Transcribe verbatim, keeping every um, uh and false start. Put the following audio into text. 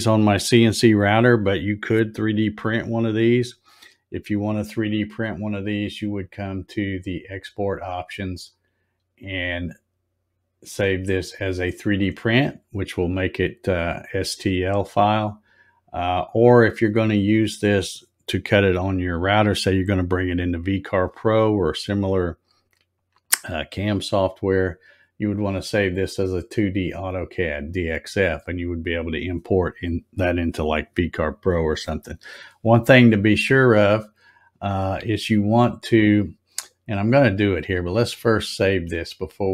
on my C N C router, but you could three D print one of these. If you want to three D print one of these, you would come to the export options and save this as a three D print, which will make it uh, S T L file. Uh, or if you're going to use this to cut it on your router, say you're going to bring it into V CAR Pro or similar uh, C A M software, you would want to save this as a two D AutoCAD D X F, and you would be able to import in that into like V CAR Pro or something. One thing to be sure of uh, is you want to, and I'm going to do it here, but let's first save this before